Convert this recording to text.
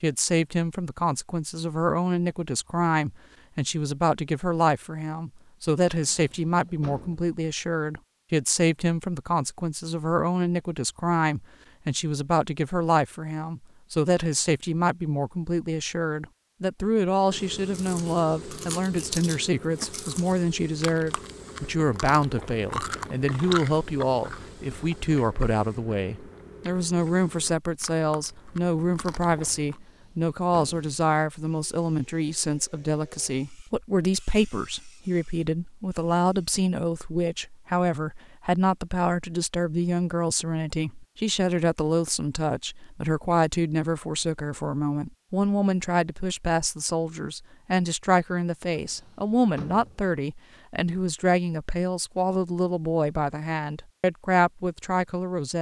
She had saved him from the consequences of her own iniquitous crime, and she was about to give her life for him, so that his safety might be more completely assured. She had saved him from the consequences of her own iniquitous crime, and she was about to give her life for him, so that his safety might be more completely assured. That through it all she should have known love, and learned its tender secrets, was more than she deserved. But you are bound to fail, and then who will help you all, if we too are put out of the way? There was no room for separate sails, no room for privacy, no cause or desire for the most elementary sense of delicacy. What were these papers? He repeated, with a loud, obscene oath which, however, had not the power to disturb the young girl's serenity. She shuddered at the loathsome touch, but her quietude never forsook her for a moment. One woman tried to push past the soldiers, and to strike her in the face, a woman not 30, and who was dragging a pale, squalid little boy by the hand, red capped with tricolour rosette.